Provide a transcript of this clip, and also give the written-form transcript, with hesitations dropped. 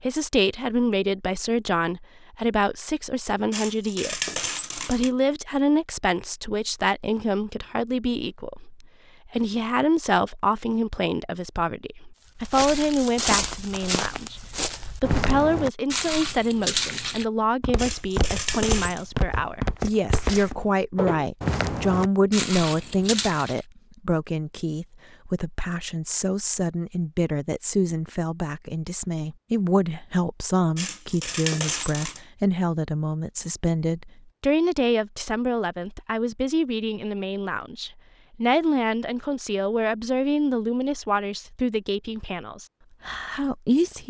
His estate had been rated by Sir John at about $600 or $700 a year, but he lived at an expense to which that income could hardly be equal, and he had himself often complained of his poverty. I followed him and went back to the main lounge. The propeller was instantly set in motion, and the log gave our speed as 20 miles per hour. Yes, you're quite right. John wouldn't know a thing about it, broke in Keith, with a passion so sudden and bitter that Susan fell back in dismay. It would help some, Keith drew in his breath and held it a moment suspended. During the day of December 11th, I was busy reading in the main lounge. Ned Land and Conseil were observing the luminous waters through the gaping panels. How easy